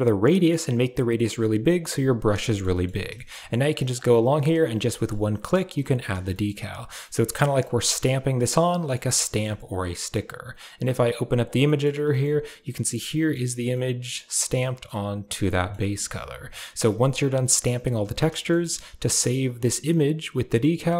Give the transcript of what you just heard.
for the radius and make the radius really big so your brush is really big. And now you can just go along here and just with one click you can add the decal. So it's kind of like we're stamping this on like a stamp or a sticker. And if I open up the image editor here, you can see here is the image stamped onto that base color. So once you're done stamping all the textures, to save this image with the decal,